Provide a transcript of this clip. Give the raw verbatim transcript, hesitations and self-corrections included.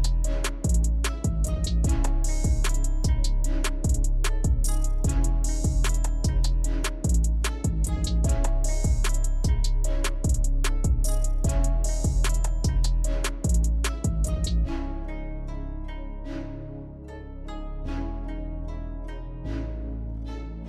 (no speech)